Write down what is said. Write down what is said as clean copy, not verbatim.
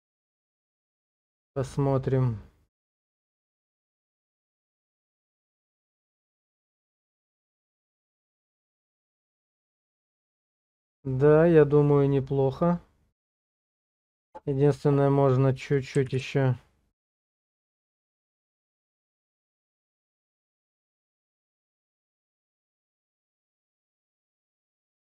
Посмотрим. Да, я думаю, неплохо. Единственное, можно чуть-чуть еще